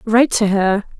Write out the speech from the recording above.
Write to her.